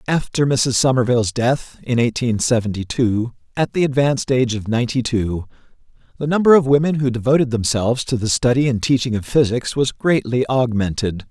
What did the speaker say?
After Mrs. Somerville's death in 1872, at the advanced age of 92, the number of women who devoted themselves to the study and teaching of physics was greatly augmented.